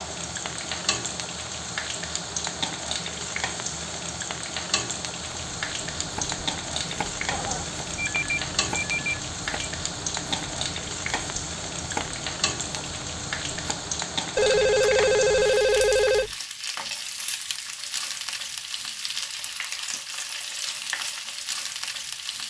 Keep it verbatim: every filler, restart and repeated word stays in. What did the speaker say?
(no speech)